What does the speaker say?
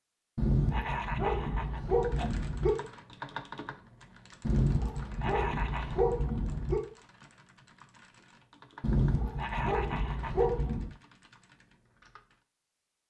(no speech)